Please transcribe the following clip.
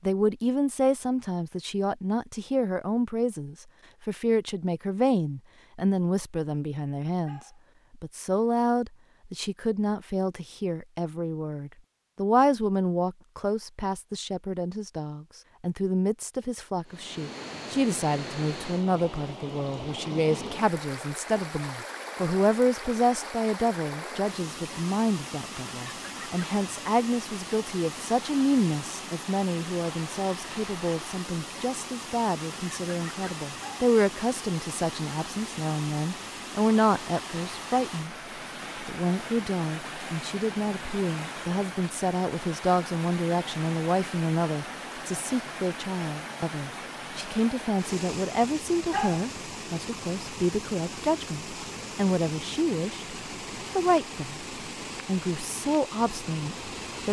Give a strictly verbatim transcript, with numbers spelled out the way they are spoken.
They would even say sometimes that she ought not to hear her own praises, for fear it should make her vain, and then whisper them behind their hands, but so loud that she could not fail to hear every word. The wise woman walked close past the shepherd and his dogs, and through the midst of his flock of sheep. She decided to move to another part of the world where she raised cabbages instead of bananas, for whoever is possessed by a devil judges with the mind of that devil. And hence Agnes was guilty of such a meanness as many who are themselves capable of something just as bad would consider incredible. They were accustomed to such an absence now and then, and were not at first frightened. But when it grew dark, and she did not appear, the husband set out with his dogs in one direction and the wife in another, to seek their child. However, she came to fancy that whatever seemed to her must of course be the correct judgment, and whatever she wished, the right thing, and grew so obstinate that